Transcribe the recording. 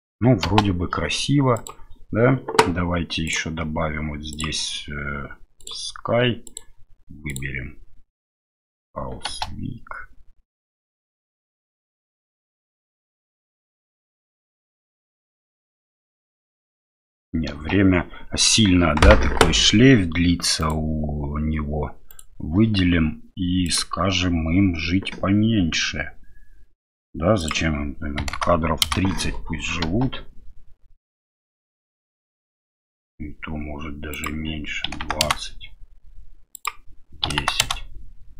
Ну, вроде бы красиво, да? Давайте еще добавим вот здесь Sky. Выберем House Week. Нет, время сильно, да, такой шлейф длится у него. Выделим и скажем им жить поменьше. Да, зачем им кадров 30 пусть живут. И то может даже меньше, 20, 10.